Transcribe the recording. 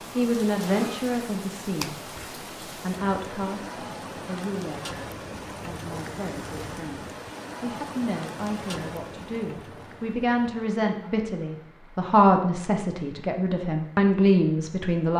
He was an adventurer of the sea, an outcast, a ruler, and my very good friend. We had no idea what to do. We began to resent bitterly the hard necessity to get rid of him, and gleams between the